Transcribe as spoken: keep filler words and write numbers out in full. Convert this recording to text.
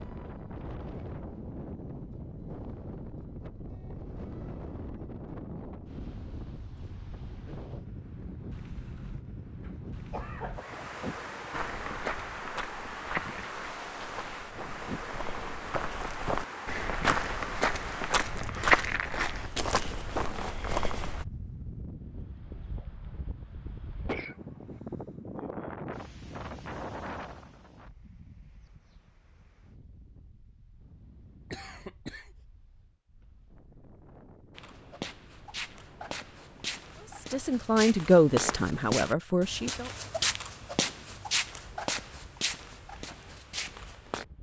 Disinclined to go this time, however, for she felt